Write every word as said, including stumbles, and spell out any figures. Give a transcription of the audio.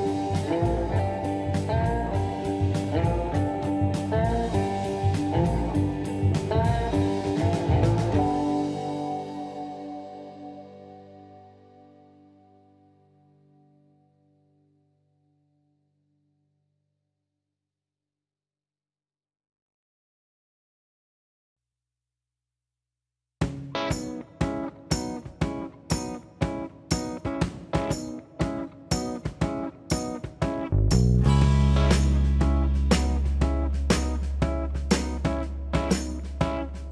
(no speech)